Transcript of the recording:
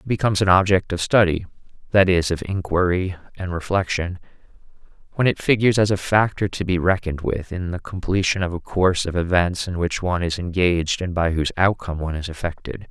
becomes an object of study, that is, of inquiry and reflection, when it figures as a factor to be reckoned with in the completion of a course of events in which one is engaged and by whose outcome one is affected.